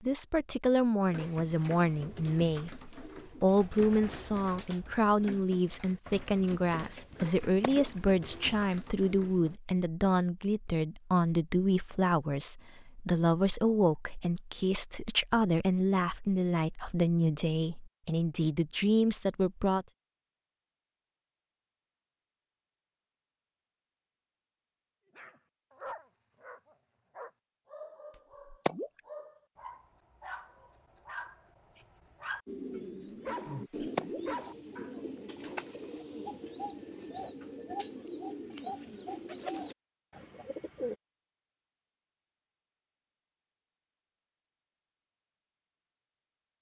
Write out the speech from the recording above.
This particular morning was a morning in May, all bloom and song and crowning leaves and thickening grass, as the earliest birds chimed through the wood and the dawn glittered on the dewy flowers. The lovers awoke and kissed each other and laughed in the light of the new day. And indeed the dreams that were brought